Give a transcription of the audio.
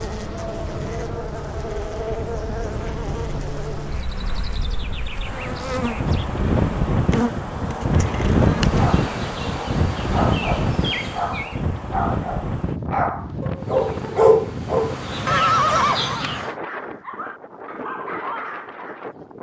(no speech)